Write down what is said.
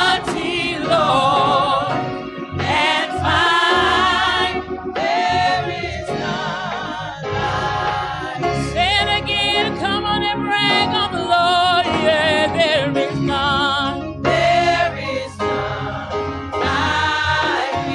(no speech)